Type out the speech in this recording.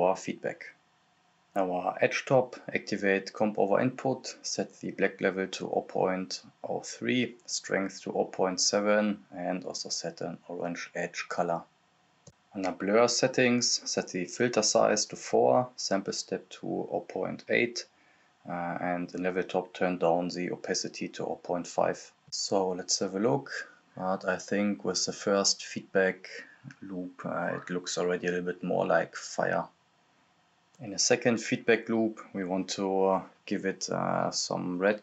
our feedback. Our edge top, activate comp over input, set the black level to 0.03, strength to 0.7, and also set an orange edge color. Under blur settings, set the filter size to 4, sample step to 0.8, and in level top turn down the opacity to 0.5. So let's have a look. But I think with the first feedback loop it looks already a little bit more like fire. In a second feedback loop we want to give it some red